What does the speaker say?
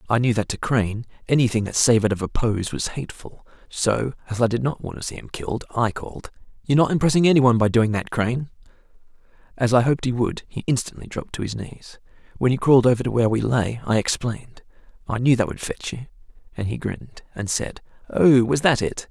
I knew that to Crane, anything that savoured of a pose was hateful, so, as I did not want to see him killed, I called, "You're not impressing anyone by doing that, Crane." As I hoped he would, he instantly dropped to his knees. When he crawled over to where we lay, I explained, "I knew that would fetch you," and he grinned and said, "Oh, was that it?